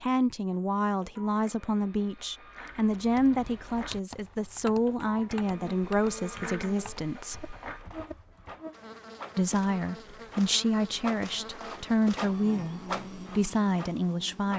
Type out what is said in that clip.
Panting and wild, he lies upon the beach, and the gem that he clutches is the sole idea that engrosses his existence. Desire, and she I cherished, turned her wheel beside an English fire.